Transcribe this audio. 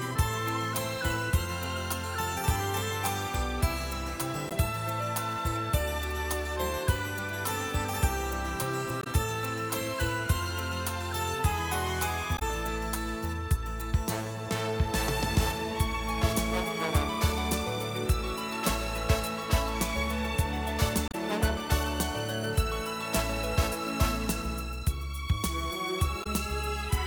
(no speech)